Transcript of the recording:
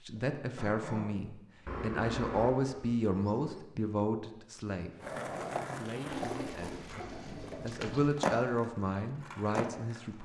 that affair for me, and I shall always be your most devoted slave. Slave to the end. As a village elder of mine writes in his report,